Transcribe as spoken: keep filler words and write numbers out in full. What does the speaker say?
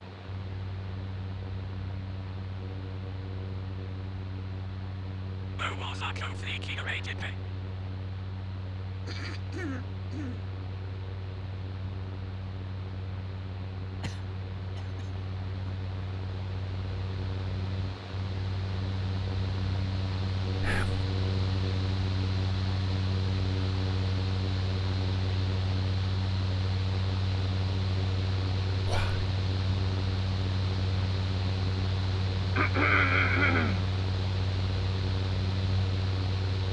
Mobiles are completely rated me.